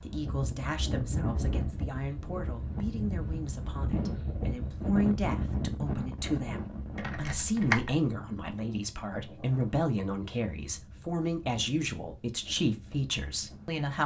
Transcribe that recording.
The eagles dashed themselves against the iron portal, beating their wings upon it, and imploring Death to open it to them. Unseemly anger on my lady's part, and rebellion on Carrie's, forming, as usual, its chief features. Lena,